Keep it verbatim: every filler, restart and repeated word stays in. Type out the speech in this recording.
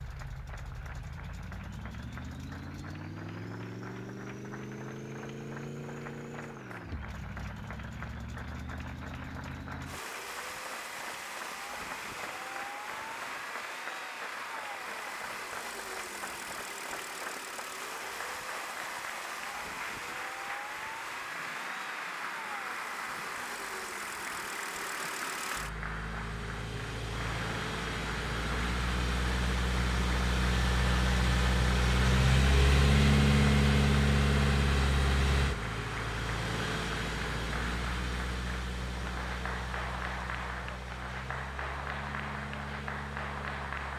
(no speech)